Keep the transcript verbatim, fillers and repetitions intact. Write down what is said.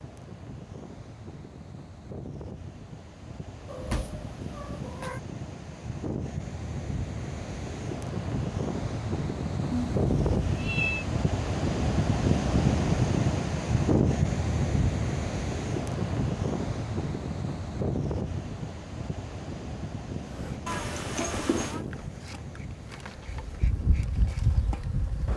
(no speech)